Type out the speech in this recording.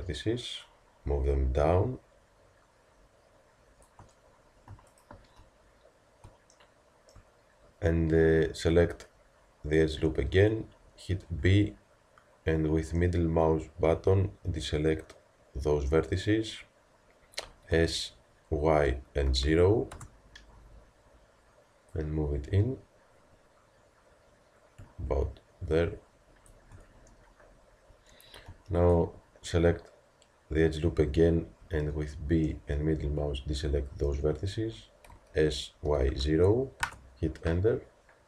vertices, move them down. And select the edge loop again, hit B, and with middle mouse button deselect those vertices S, Y, and 0 and move it in about there. Now select the edge loop again and with B and middle mouse deselect those vertices S, Y, 0, hit enter.